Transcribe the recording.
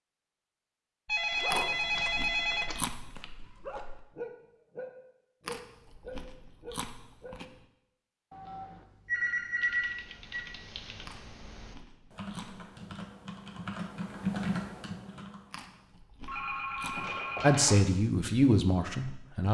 I'd say to you if you was Marshall,